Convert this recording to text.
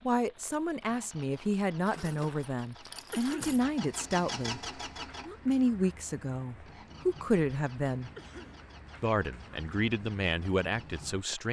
Why, someone asked me if he had not been over them, and I denied it stoutly. Not many weeks ago. Who could it have been? Garden and greeted the man who had acted so strangely.